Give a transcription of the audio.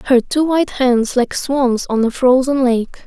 her two white hands like swans on a frozen lake.